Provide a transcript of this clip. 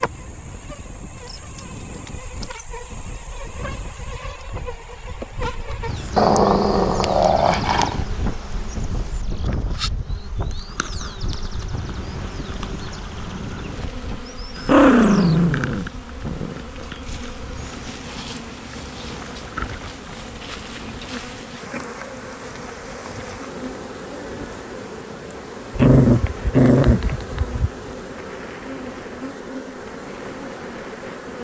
(no speech)